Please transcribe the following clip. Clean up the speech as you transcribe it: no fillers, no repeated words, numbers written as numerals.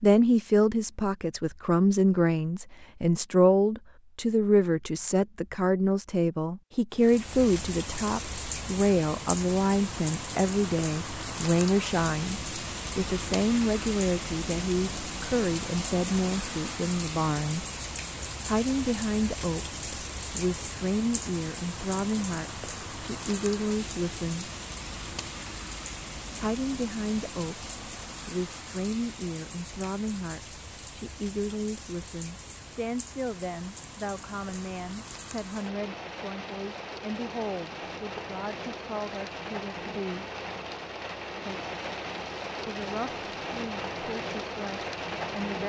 Then he filled his pockets with crumbs and grains, and strolled to the river to set the cardinal's table. He carried food to the top rail of the line fence every day, rain or shine, with the same regularity that he curried and fed Nancy in the barn. Hiding behind the oak, with straining ear and throbbing heart, she eagerly listened. Hiding behind the oak, with straining ear and throbbing heart, she eagerly listened. Stand still then, thou common man, said Hunred scornfully, and behold what God has called us hither to do. But for the rough, free, thirsty flesh, and the